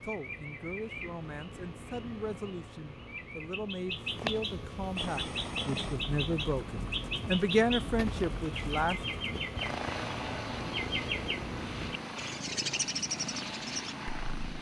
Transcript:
So, in girlish romance and sudden resolution, the little maid sealed a compact which was never broken, and began a friendship which lasted.